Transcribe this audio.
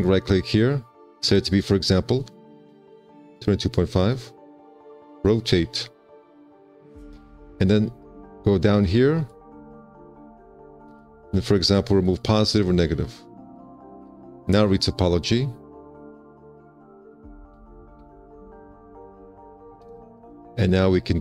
Right click here, set it to be, for example, 22.5, rotate, and then go down here, and for example, remove positive or negative. Now read topology. And now we can